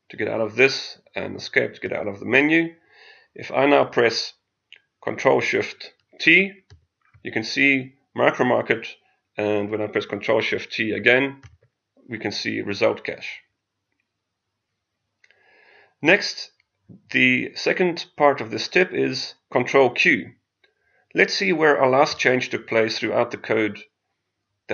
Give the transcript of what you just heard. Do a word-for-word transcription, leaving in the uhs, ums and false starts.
to get out of this and escape to get out of the menu. If I now press Control Shift T, you can see Micro Market, and when I press Control Shift T again, we can see Result Cache. Next, the second part of this step is Control Q. Let's see where our last change took place throughout the code